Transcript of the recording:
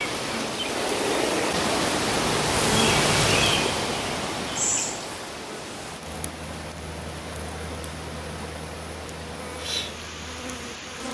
(no speech)